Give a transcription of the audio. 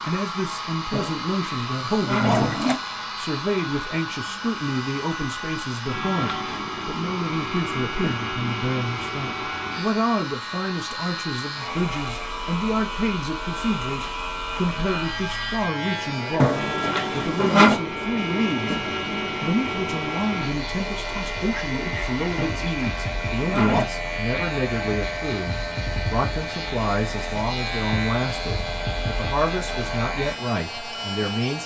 And as this unpleasant notion got hold of him, he surveyed with anxious scrutiny the open spaces before him, but no living creature appeared upon the barren spot. What are the finest arches of bridges and the arcades of cathedrals compared with this far-reaching vault, with a radius of 3 leagues, beneath which a wide and tempest-tossed ocean would flow at its ease? The Indians never niggardly of food, brought them supplies as long as their own lasted, but the harvest was not yet ripe, and their means